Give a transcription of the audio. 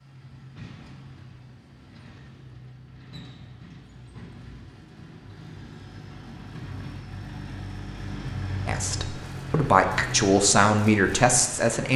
Would buy actual sound meter tests as an